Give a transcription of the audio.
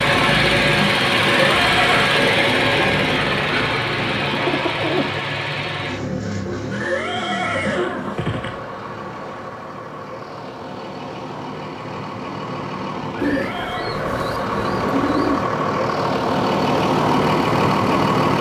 (no speech)